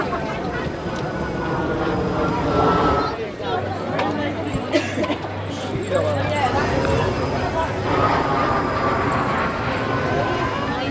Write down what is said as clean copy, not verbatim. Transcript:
(no speech)